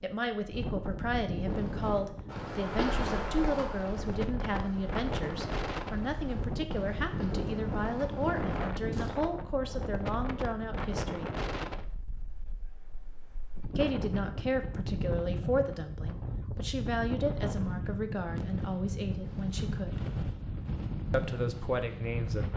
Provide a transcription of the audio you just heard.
It might with equal propriety have been called The Adventures of Two Little Girls Who Didn't Have Any Adventures, for nothing in particular happened to either Violet or Anne during the whole course of their long drawn-out history. Katy did not care particularly for the dumpling, but she valued it as a mark of regard and always ate it when she could. Up to those poetic names of